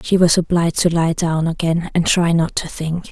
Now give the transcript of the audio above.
She was obliged to lie down again and try not to think.